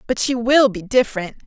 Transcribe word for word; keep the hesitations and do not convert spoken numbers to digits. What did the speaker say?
But she will be different.